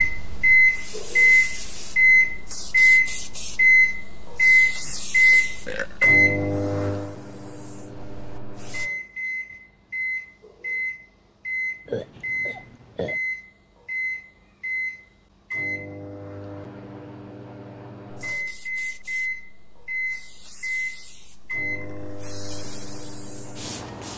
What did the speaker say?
(no speech)